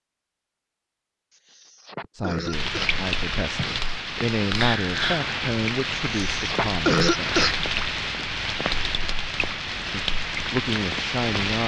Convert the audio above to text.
Society hyper-tested in a matter-of-fact tone which produced a calm effect. Looking with shining eyes.